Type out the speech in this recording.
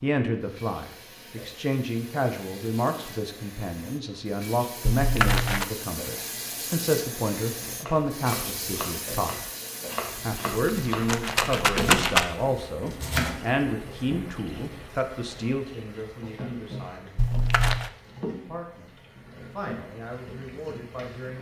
He entered the flyer, exchanging casual remarks with his companions as he unlocked the mechanism of the compass and set the pointer upon the capital city of Cox. Afterward, he removed the cover of his dial also, and with a keen tool cut the steel finger from the underside of the compartment. Finally, I was rewarded by hearing